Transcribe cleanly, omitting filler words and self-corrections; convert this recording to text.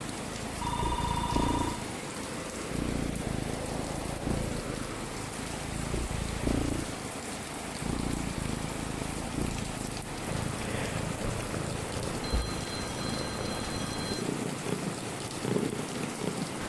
(no speech)